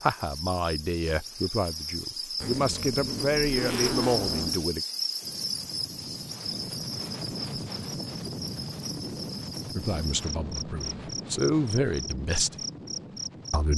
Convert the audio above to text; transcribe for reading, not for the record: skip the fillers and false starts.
"Ha, my dear," replied the Jew, "you must get up very early in the morning to win it." Replied Mr. Bumblebee, "So very domestic."